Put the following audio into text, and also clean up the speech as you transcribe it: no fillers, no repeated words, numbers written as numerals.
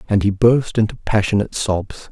and he burst into passionate sobs.